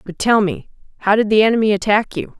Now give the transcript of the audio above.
But tell me, how did the enemy attack you?